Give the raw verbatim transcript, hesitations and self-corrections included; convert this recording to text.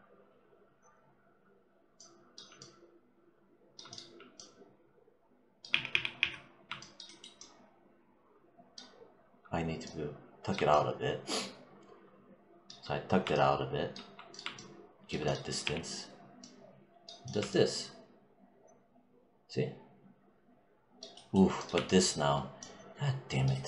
I need to tuck it out a bit. So I tucked it out a bit. Give it that distance. Does this. See? Oof, but this now. God damn it.